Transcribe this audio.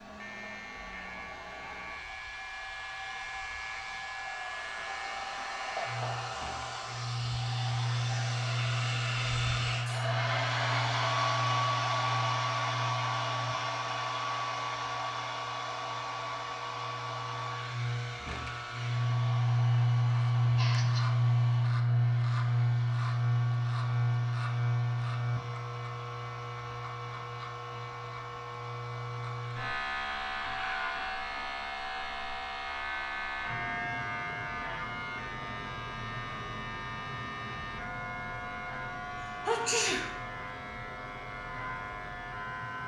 (no speech)